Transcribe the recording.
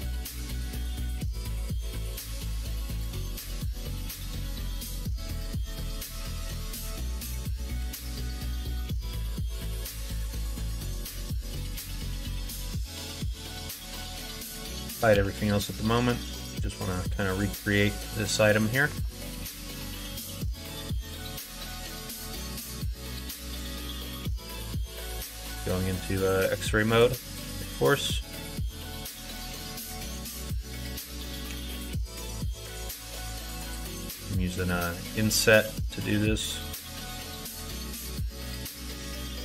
Hide everything else at the moment. Just want to kind of recreate this item here. Going into X-ray mode, of course. I'm using inset to do this.